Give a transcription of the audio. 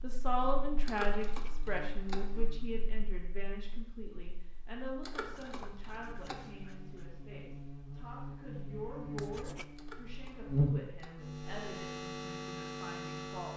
The solemn and tragic expression with which he had entered vanished completely, and a look of something childlike came into his face. Talk because you're bored? Grushenka flew at him with evident intention of finding fault.